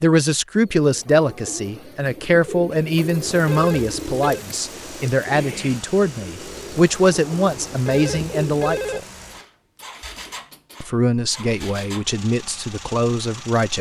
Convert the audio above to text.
There was a scrupulous delicacy and a careful and even ceremonious politeness in their attitude toward me, which was at once amazing and delightful. Ruinous gateway which admits to the close of Righteous